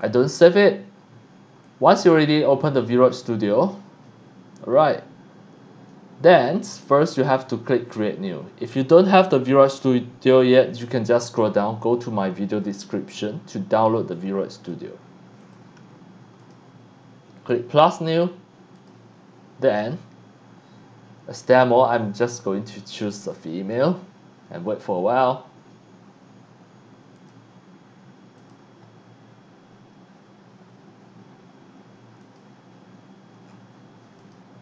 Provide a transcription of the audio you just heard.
I don't save it. Once you already open the VRoid Studio, alright, then first you have to click create new. If you don't have the VRoid Studio yet, you can just scroll down, go to my video description to download the VRoid Studio. Click plus new, then as demo, I'm just going to choose a female and wait for a while.